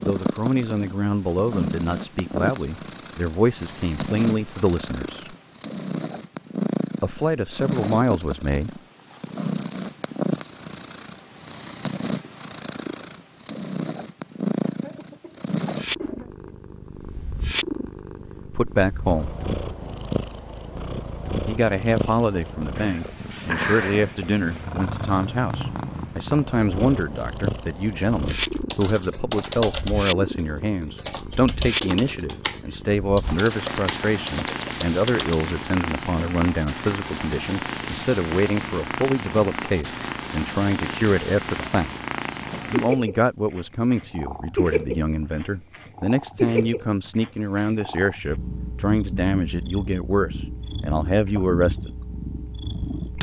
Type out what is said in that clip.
Though the cronies on the ground below them did not speak loudly, their voices came plainly to the listeners. A flight of several miles was made, put back home. He got a half holiday from the bank, and shortly after dinner went to Tom's house. I sometimes wonder, Doctor, that you gentlemen, who have the public health more or less in your hands, don't take the initiative and stave off nervous prostration and other ills attendant upon a run-down physical condition instead of waiting for a fully developed case and trying to cure it after the fact. You only got what was coming to you, retorted the young inventor. The next time you come sneaking around this airship, trying to damage it, you'll get worse, and I'll have you arrested.